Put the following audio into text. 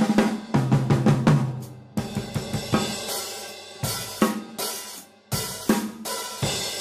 (no speech)